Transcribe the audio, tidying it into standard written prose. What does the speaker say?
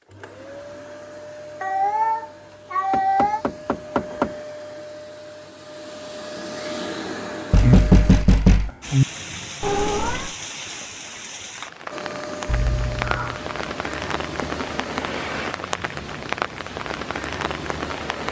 (no speech)